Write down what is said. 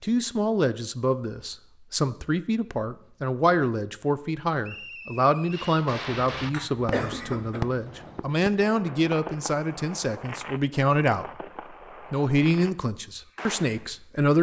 Two small ledges above this, some 3 feet apart, and a wider ledge 4 feet higher, allowed me to climb up without the use of ladders to another ledge. A man down to get up inside of 10 seconds or be counted out. No hitting in the clinches. For snakes and other